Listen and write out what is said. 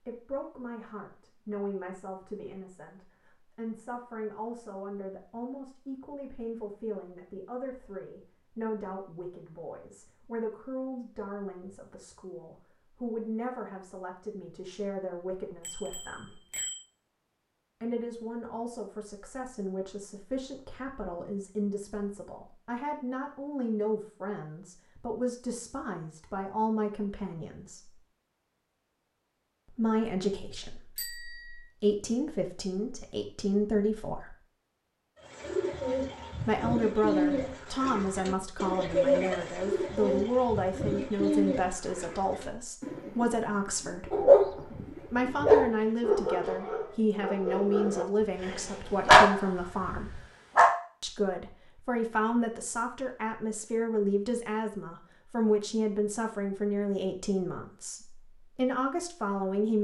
It broke my heart, knowing myself to be innocent, and suffering also under the almost equally painful feeling that the other three, no doubt wicked boys, were the cruel darlings of the school, who would never have selected me to share their wickedness with them. And it is one also for success in which a sufficient capital is indispensable. I had not only no friends, but was despised by all my companions. My education, 1815 to 1834. My elder brother, Tom as I must call him in my narrative, though the world I think knows him best as Adolphus, was at Oxford. My father and I lived together, he having no means of living except what came from the farm. Good, for he found that the softer atmosphere relieved his asthma, from which he had been suffering for nearly 18 months. In August following, he